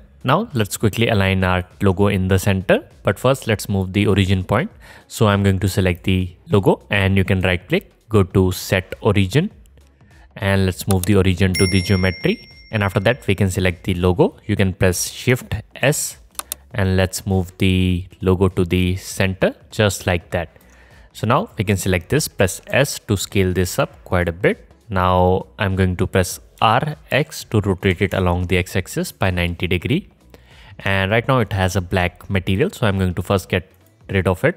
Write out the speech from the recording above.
Now let's quickly align our logo in the center, but first let's move the origin point. So I'm going to select the logo and you can right click, go to set origin, and let's move the origin to the geometry. And after that we can select the logo. You can press Shift S and let's move the logo to the center just like that. So now we can select this, press S to scale this up quite a bit. Now I'm going to press RX to rotate it along the x-axis by 90 degrees. And right now it has a black material, so I'm going to first get rid of it